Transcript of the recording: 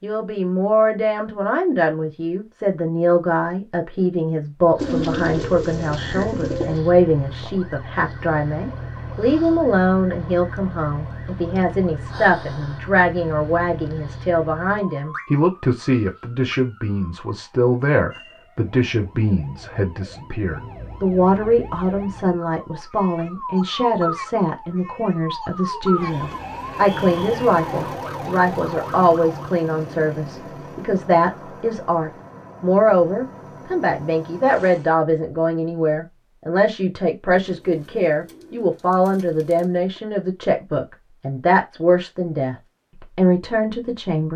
"You'll be more damned when I'm done with you," said the Nilghai, upheaving his bulk from behind Torpenhow's shoulders and waving a sheaf of half-dry mace. "Leave him alone and he'll come home, if he has any stuff in him, dragging or wagging his tail behind him." He looked to see if the dish of beans was still there. The dish of beans had disappeared. The watery autumn sunlight was falling, and shadows sat in the corners of the studio. I cleaned his rifle. Rifles are always clean on service, because that is art. Moreover, come back, Binky, that red daub isn't going anywhere. Unless you take precious good care, you will fall under the damnation of the checkbook, and that's worse than death. And returned to the chamber.